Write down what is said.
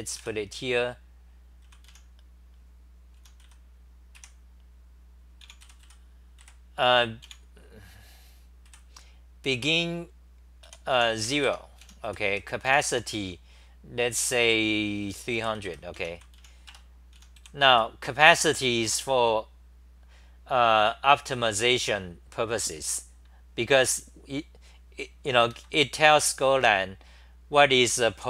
let's put it here. Begin 0. Okay, capacity, let's say 300. Okay, now capacity is for optimization purposes, because it tells Golang what is the